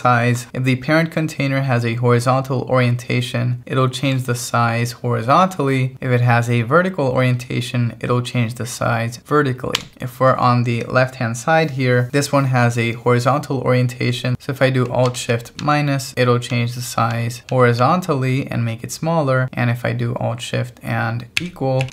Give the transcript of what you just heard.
size. If the parent container has a horizontal orientation, it'll change the size horizontally. If it has a vertical orientation, it'll change the size vertically. If we're on the left-hand side here, this one has a horizontal orientation. So if I do Alt-Shift-, it'll change the size horizontally and make it smaller. And if I do Alt-Shift and equal,